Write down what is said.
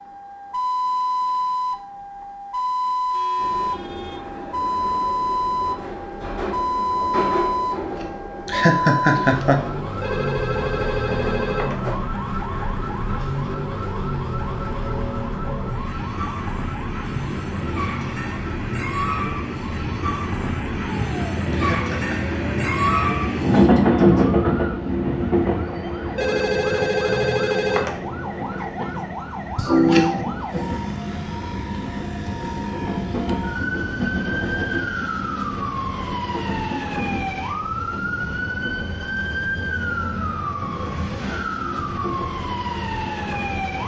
(no speech)